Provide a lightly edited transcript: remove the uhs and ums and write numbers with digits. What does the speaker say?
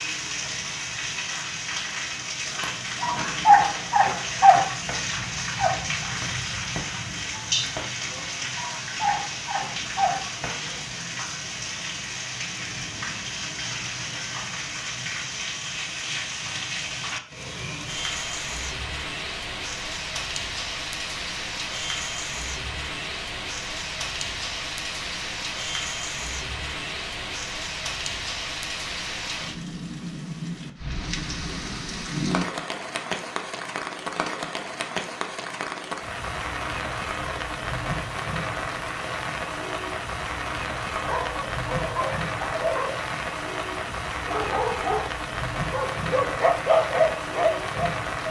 (no speech)